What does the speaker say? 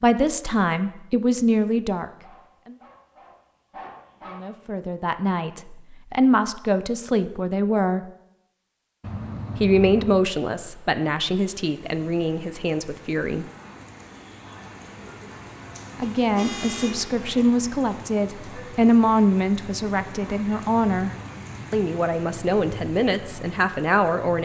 By this time it was nearly dark, and they could go no further that night, and must go to sleep where they were. He remained motionless, but gnashing his teeth and wringing his hands with fury. Again a subscription was collected, and a monument was erected in her honor. Tell me what I must know in 10 minutes, in half an hour, or an